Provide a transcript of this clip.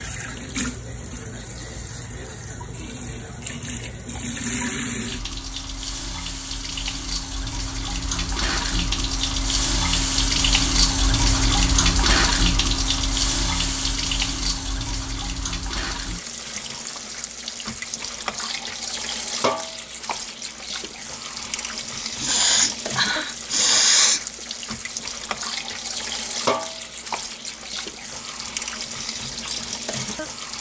(no speech)